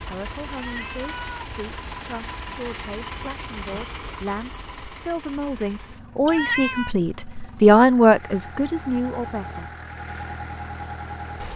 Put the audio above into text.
colourful hanging tree, seat, trunk, board case, blacking board, lamps, silver moulding, all you see complete, the ironwork as good as new or better.